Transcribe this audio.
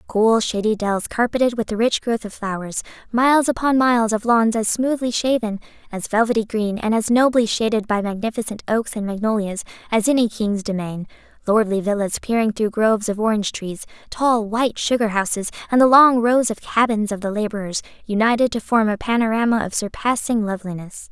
Cool, shady dells carpeted with the rich growth of flowers, miles upon miles of lawns as smoothly shaven, as velvety green, and as nobly shaded by magnificent oaks and magnolias as any king's domain. Lordly villas peering through groves of orange trees, tall white sugar houses, and the long rows of cabins of the laborers, united to form a panorama of surpassing loveliness.